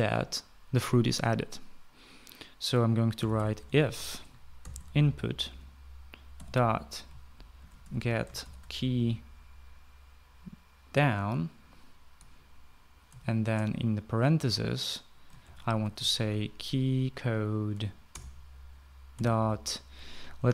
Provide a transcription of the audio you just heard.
that the fruit is added. So I'm going to write if input dot get key down, and then in the parentheses I want to say key code dot,